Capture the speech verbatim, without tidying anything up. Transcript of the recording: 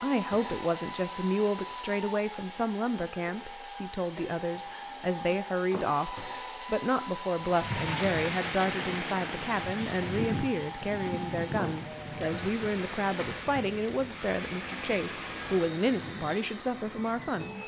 I hope it wasn't just a mule that strayed away from some lumber camp, he told the others as they hurried off, but not before Bluff and Jerry had darted inside the cabin and reappeared carrying their guns. Says we were in the crowd that was fighting, and it wasn't fair that Mister Chase, who was an innocent party, should suffer from our fun.